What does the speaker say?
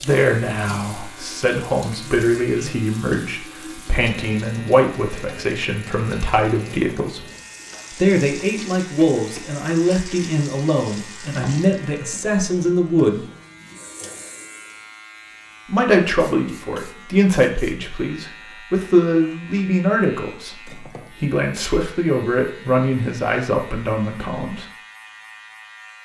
"There now," said Holmes bitterly as he emerged, panting and white with vexation from the tide of vehicles. "There they ate like wolves, and I left the inn alone, and I met the assassins in the wood." "Might I trouble you for it? The inside page, please, with the leading articles." He glanced swiftly over it, running his eyes up and down the columns.